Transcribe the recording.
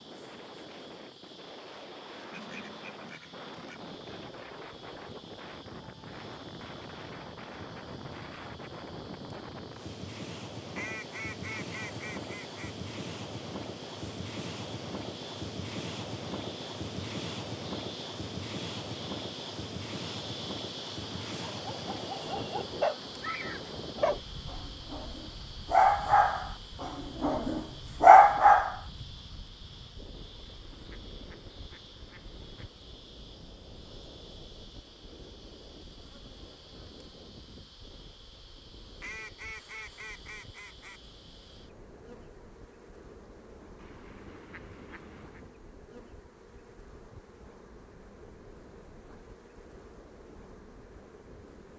(no speech)